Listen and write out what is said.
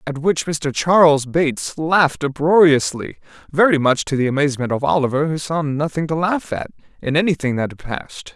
at which Mr. Charles Bates laughed uproariously, very much to the amazement of Oliver, who saw nothing to laugh at in anything that had passed.